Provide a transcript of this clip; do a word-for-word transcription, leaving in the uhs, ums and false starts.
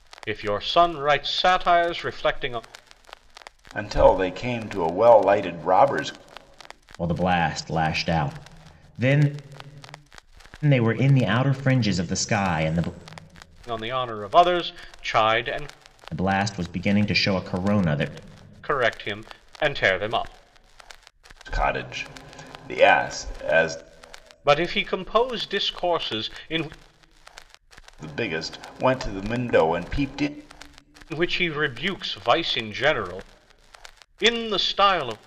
If your son writes satires reflecting on... Until they came to a well-lighted robber's... While the blast lashed out. Then they were in the outer fringes of the sky, and the... on the honor of others, chide and... The blast was beginning to show a corona that... correct him and tear them up. Cottage. The ass, as... But if he composed discourses in... The biggest went to the window and peeped in... in which he rebukes vice in general, in the style of...